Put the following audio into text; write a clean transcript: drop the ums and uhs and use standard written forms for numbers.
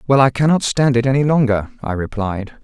"Well, I cannot stand it any longer," I replied.